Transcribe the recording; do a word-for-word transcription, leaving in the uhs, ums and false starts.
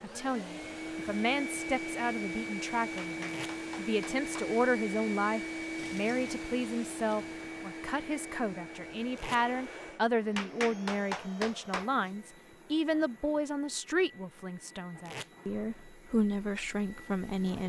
I tell you, if a man steps out of the beaten track over there, if he attempts to order his own life, marry to please himself, or cut his coat after any pattern other than the ordinary conventional lines, even the boys on the street will fling stones at him. Who never shrank from any